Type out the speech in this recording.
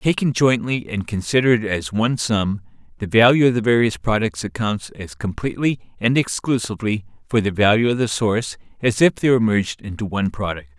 Taken jointly and considered as one sum, the value of the various products accounts as completely and exclusively for the value of the source as if they were merged into one product.